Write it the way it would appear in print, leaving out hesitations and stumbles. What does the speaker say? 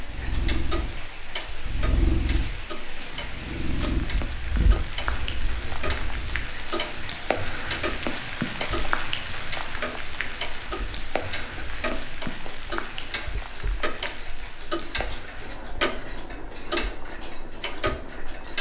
(no speech)